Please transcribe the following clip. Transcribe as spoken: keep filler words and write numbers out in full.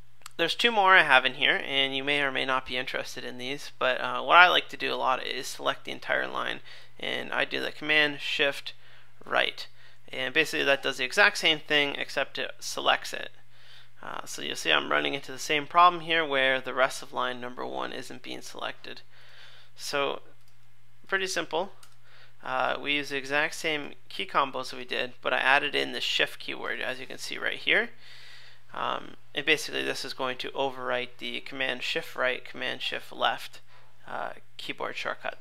There's two more I have in here, and you may or may not be interested in these, but uh, what I like to do a lot is select the entire line, and I do the Command Shift Right, and basically that does the exact same thing except it selects it. Uh, so you'll see I'm running into the same problem here where the rest of line number one isn't being selected. So pretty simple. Uh, we use the exact same key combos that we did, but I added in the shift keyword, as you can see right here. Um, and basically this is going to overwrite the Command Shift Right, Command Shift Left uh, keyboard shortcut.